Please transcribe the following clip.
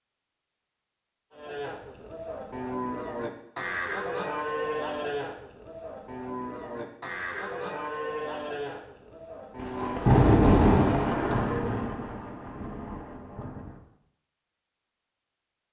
(no speech)